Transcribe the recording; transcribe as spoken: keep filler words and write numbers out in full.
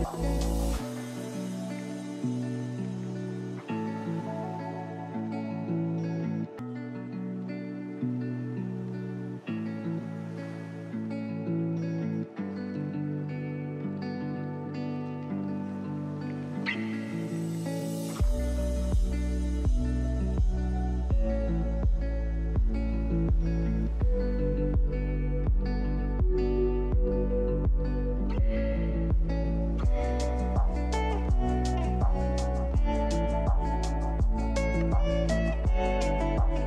(no speech)